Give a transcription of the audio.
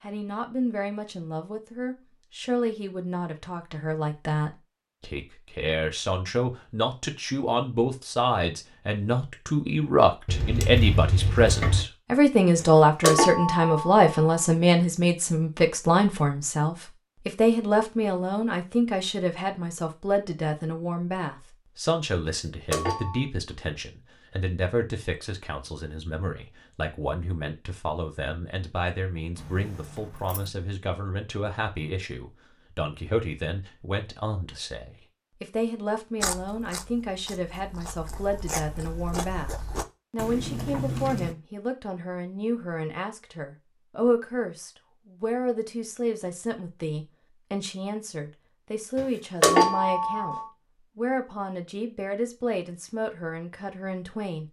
Had he not been very much in love with her, surely he would not have talked to her like that. "Take care, Sancho, not to chew on both sides, and not to eruct in anybody's presence." Everything is dull after a certain time of life, unless a man has made some fixed line for himself. If they had left me alone, I think I should have had myself bled to death in a warm bath. Sancho listened to him with the deepest attention, and endeavored to fix his counsels in his memory, like one who meant to follow them and by their means bring the full promise of his government to a happy issue. Don Quixote then went on to say, "If they had left me alone, I think I should have had myself bled to death in a warm bath." Now when she came before him, he looked on her and knew her and asked her, "O accursed, where are the 2 slaves I sent with thee?" And she answered, "They slew each other on my account." Whereupon Ajib bared his blade and smote her and cut her in twain.